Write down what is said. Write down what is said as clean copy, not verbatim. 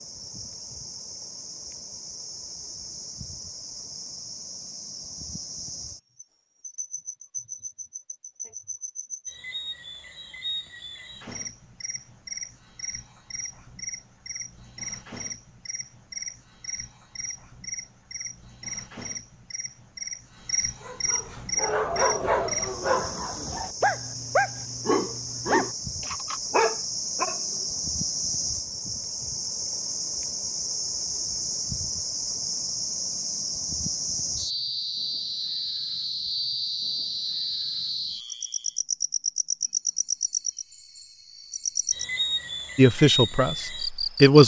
The official press. It was